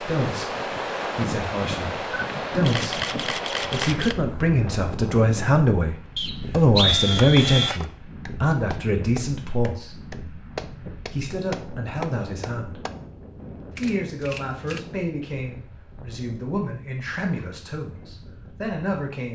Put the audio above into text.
"Don't," he said harshly. "Don't." But he could not bring himself to draw his hand away, although I said very gently, and after a decent pause. He stood up and held out his hand. "Years ago my first baby came," resumed the woman in tremulous tones. "Then another came.